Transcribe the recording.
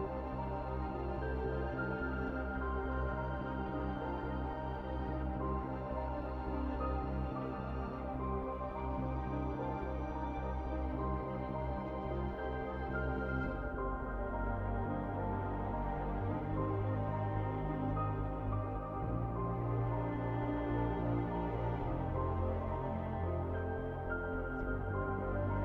(no speech)